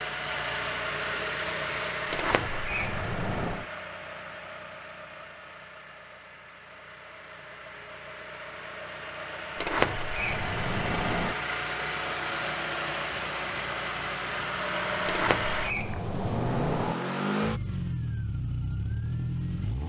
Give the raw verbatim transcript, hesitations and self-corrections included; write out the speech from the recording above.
(no speech)